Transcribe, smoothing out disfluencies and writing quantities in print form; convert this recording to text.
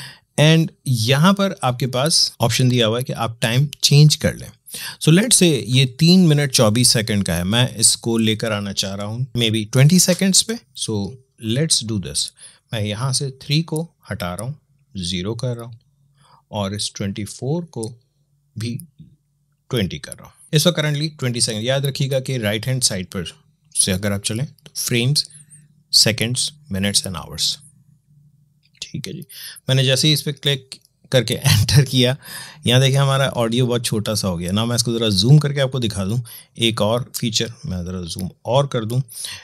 And यहाँ पर आपके पास ऑप्शन दिया हुआ है कि आप टाइम चेंज कर लें। सो लेट्स से ये 3 मिनट 24 सेकंड का है, मैं इसको लेकर आना चाह रहा हूँ मे बी 20 सेकंड्स पे। So let's do this. मैं यहाँ से 3 को हटा रहा हूँ, 0 कर रहा हूँ और इस 24 को भी 20 कर रहा हूँ। इस वक्त करंटली 20 सेकंड। याद रखिएगा कि राइट हैंड साइड पर से अगर आप चलें तो frames, seconds, minutes and hours. ठीक है जी। मैंने जैसे ही इस पर क्लिक करके एंटर किया, यहाँ देखिए हमारा ऑडियो बहुत छोटा सा हो गया ना। मैं इसको ज़रा जूम करके आपको दिखा दूँ। एक और फीचर मैं ज़रा जूम और कर दूँ